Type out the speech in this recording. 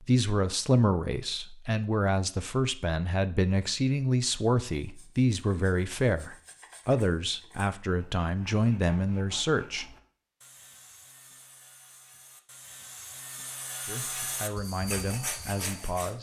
These were a slimmer race, and whereas the first men had been exceedingly swarthy, these were very fair. Others, after a time, joined them in their search. I reminded him as he paused.